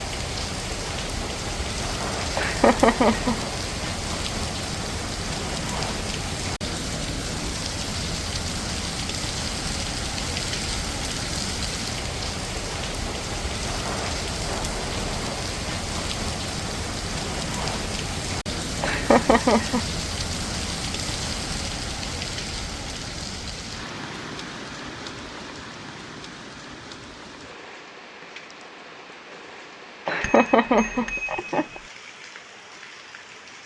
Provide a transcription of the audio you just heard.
(no speech)